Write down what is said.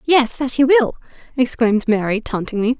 "Yes, that he will," exclaimed Mary tauntingly.